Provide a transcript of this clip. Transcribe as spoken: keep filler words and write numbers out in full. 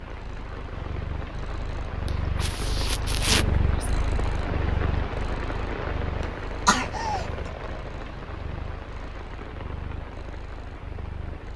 (no speech)